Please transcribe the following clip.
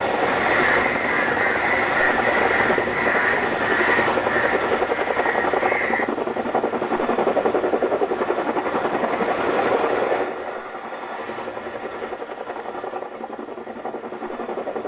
(no speech)